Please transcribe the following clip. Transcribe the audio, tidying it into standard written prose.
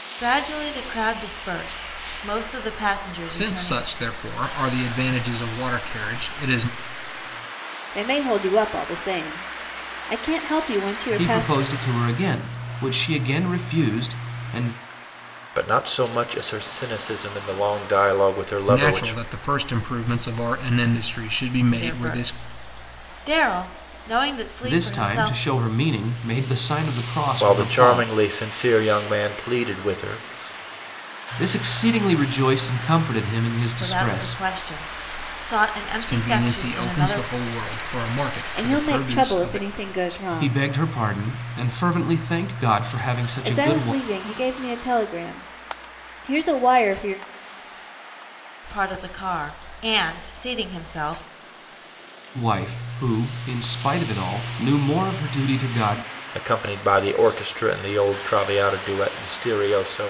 Gradually the crowd dispersed, most of the passengers returning. Since such, therefore, are the advantages of water carriage, it is... They may hold you up all the same. I can't help you once you're past... He proposed it to her again, which she again refused, and... But not so much as her cynicism in the long dialogue with her lover. Natural that the first improvements of art and industry should be made where this... Darrell, knowing that sleep this time, himself... to show her meaning, made the sign of the cross while the charmingly sincere young man pleaded with her. This exceedingly rejoiced and comforted him in his distress. Question. Sought an empty conveniency opens the whole world for a market. And he'll make trouble if anything goes wrong. He begged her pardon and fervently thanked God for having such a good woman. As I was leaving, he gave me a telegram. Here's a wire for your part of the car, and, seating himself, wife, who, in spite of it all, knew more of her duty to God, accompanied by the orchestra and the old Traviata duet Misterioso.